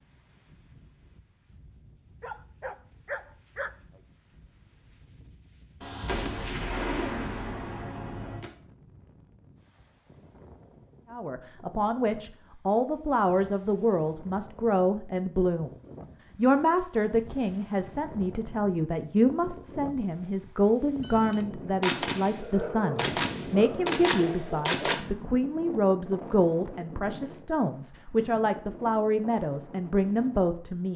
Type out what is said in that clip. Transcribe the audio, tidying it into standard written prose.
Tower, upon which all the flowers of the world must grow and bloom. Your master the King has sent me to tell you that you must send him his golden garment that is like the sun. Make him give you, besides, the queenly robes of gold and precious stones which are like the flowery meadows, and bring them both to me.